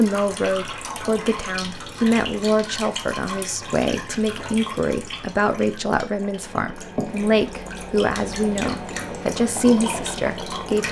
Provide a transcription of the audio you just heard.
Mill Road toward the town, he met Lord Chelford on his way to make inquiry about Rachel at Redmond's farm, and Lake, who, as we know, had just seen his sister, gave